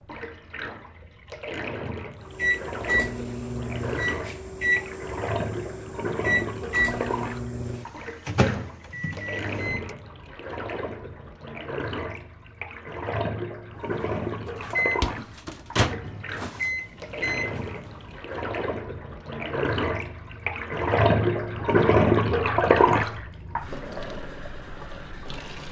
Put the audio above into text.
(no speech)